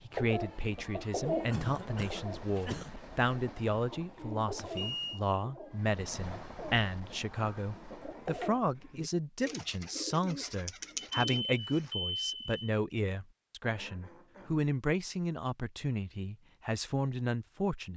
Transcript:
He created patriotism and taught the nation's war, founded theology, philosophy, law, medicine, and Chicago. The frog is a diligent songster, having a good voice but no ear, discretion, who in embracing an opportunity has formed an unfortunate